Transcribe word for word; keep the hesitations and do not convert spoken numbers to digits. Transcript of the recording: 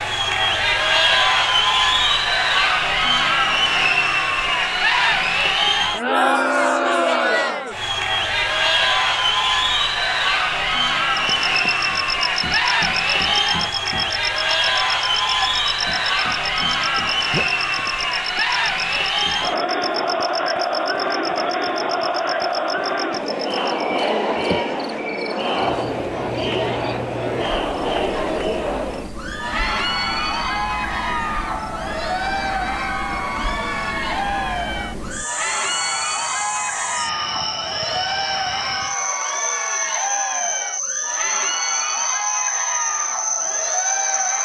(no speech)